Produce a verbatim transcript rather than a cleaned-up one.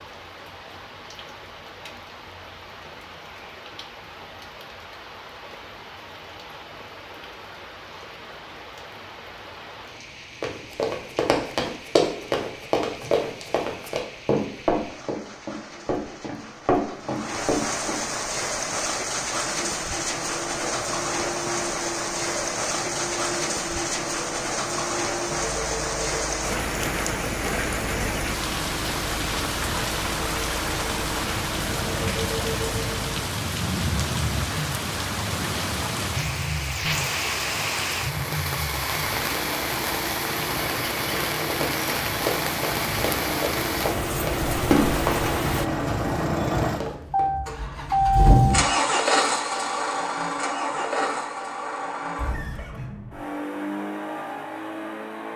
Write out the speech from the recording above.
(no speech)